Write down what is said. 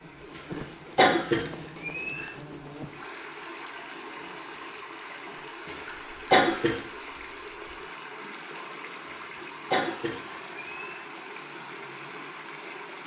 (no speech)